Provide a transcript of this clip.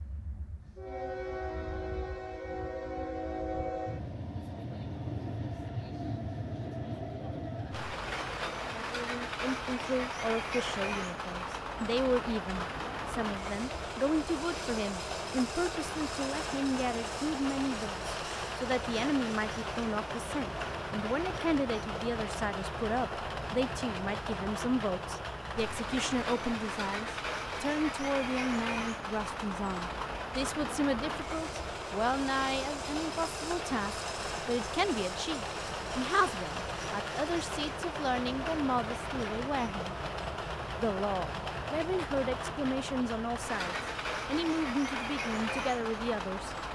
Instances or official uniforms. They were even, some of them, going to vote for him, and purposely to let him get a good many votes, so that the enemy might be thrown off the scent, and when a candidate of the other side was put up, they too might give him some votes. The executioner opened his eyes, turned toward the young man and grasped his arm. This would seem a difficult, well-nigh an impossible task, but it can be achieved. He has been at other seats of learning than modestly they wear him. The law. Levin heard exclamations on all sides, and he moved into the big room together with the others.